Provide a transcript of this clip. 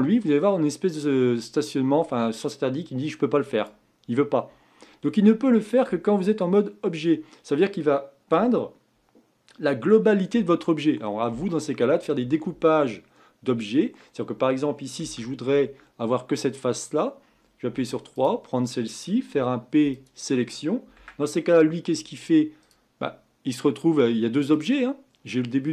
Lui, vous allez voir une espèce de stationnement, enfin sens interdit qui dit je peux pas le faire. Il veut pas. Donc il ne peut le faire que quand vous êtes en mode objet. Ça veut dire qu'il va peindre la globalité de votre objet. Alors à vous, dans ces cas-là, de faire des découpages d'objets. C'est-à-dire que par exemple ici, si je voudrais avoir que cette face-là, je vais appuyer sur 3, prendre celle-ci, faire un P sélection. Dans ces cas-là, lui, qu'est-ce qu'il fait? Il se retrouve, il y a deux objets. J'ai le début